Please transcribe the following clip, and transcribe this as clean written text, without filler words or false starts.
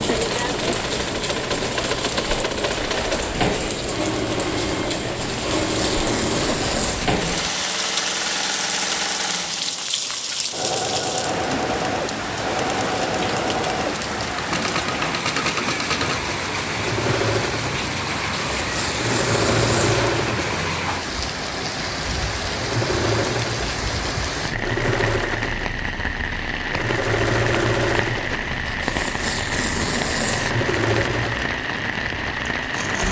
(no speech)